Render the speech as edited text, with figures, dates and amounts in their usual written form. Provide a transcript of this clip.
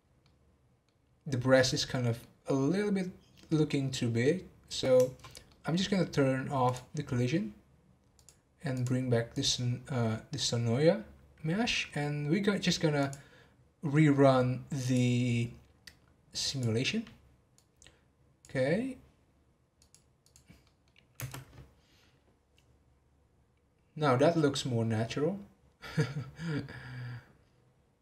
the breast is kind of a little bit looking too big. So I'm just going to turn off the collision and bring back this Sonoya mesh, and we're just going to rerun the simulation. Okay. Now that looks more natural.